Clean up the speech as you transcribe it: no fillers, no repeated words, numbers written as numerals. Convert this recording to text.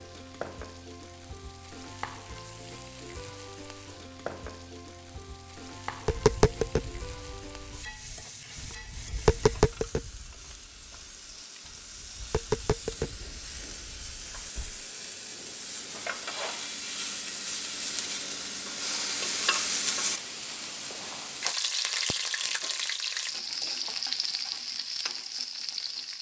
(no speech)